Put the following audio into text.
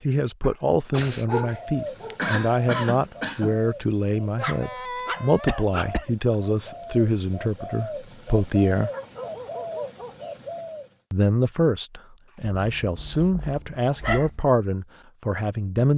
He has put all things under my feet, and I have not where to lay my head. Multiply, he tells us through his interpreter, Pothier. Then the first, and I shall soon have to ask your pardon for having demonstrated